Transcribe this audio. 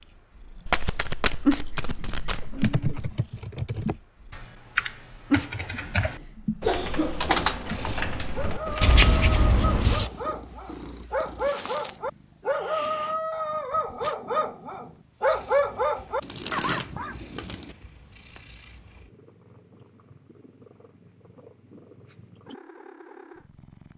(no speech)